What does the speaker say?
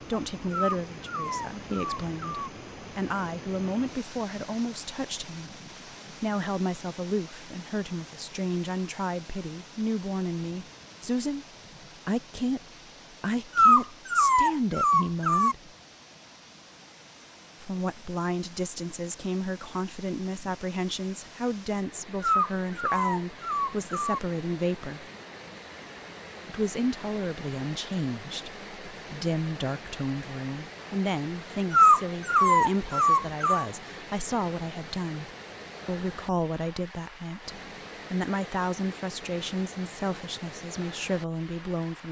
Don't take me literally, Teresa, he explained, and I, who a moment before had almost touched him, now held myself aloof and heard him with a strange, untried pity, newborn in me. "Susan, I can't stand it," he moaned. From what blind distances came her confident misapprehensions, how dense, both for her and for Alan, was the separating vapor. It was intolerably unchanged. Dim, dark-toned room. And then, thing of silly, cruel impulses that I was, I saw what I had done, or recall what I did that night, and that my thousand frustrations and selfishnesses may shrivel and be blown from